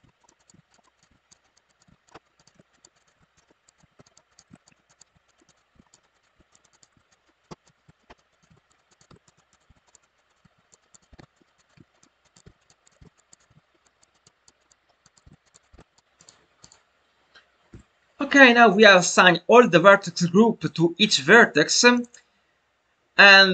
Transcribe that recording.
Okay, now we have assigned all the vertex group to each vertex, and